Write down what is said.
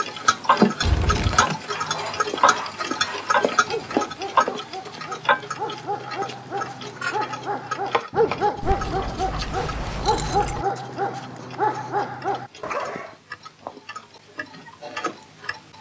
(no speech)